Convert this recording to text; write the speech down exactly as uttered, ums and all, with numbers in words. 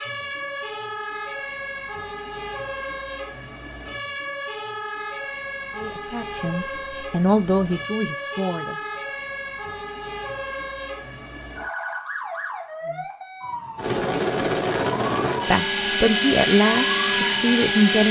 They attacked him, and although he drew his sword, back, but he at last succeeded in getting